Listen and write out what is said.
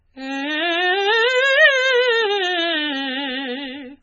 (no speech)